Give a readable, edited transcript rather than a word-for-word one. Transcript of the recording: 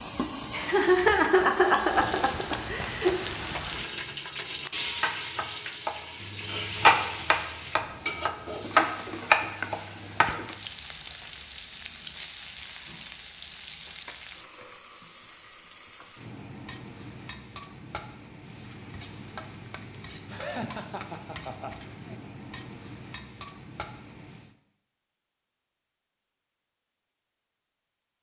(no speech)